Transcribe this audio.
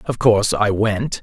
Of course, I went.